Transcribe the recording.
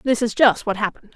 This is just what happened.